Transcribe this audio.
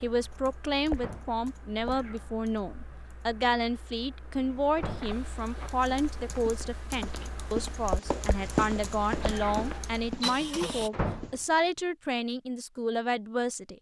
he was proclaimed with pomp never before known. A gallant fleet convoyed him from Holland to the coast of Kent, was false, and had undergone a long, and it might be hoped, a solitary training in the school of adversity.